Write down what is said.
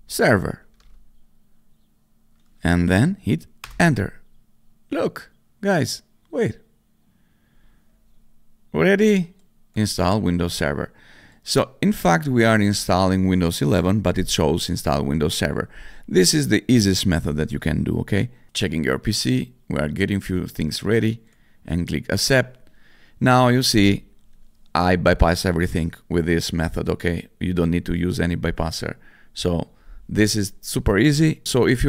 server. And then hit enter. Look, guys, wait. Already installed Windows Server. So in fact, we are installing Windows 11, but it shows install Windows Server. This is the easiest method that you can do, okay? Checking your PC, we are getting few things ready and click accept. Now you see I bypass everything with this method, okay? You don't need to use any bypasser. So this is super easy. So if you